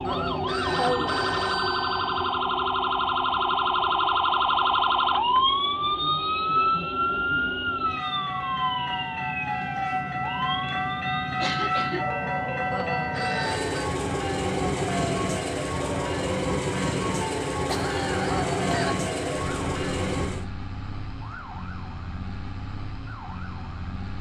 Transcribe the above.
(no speech)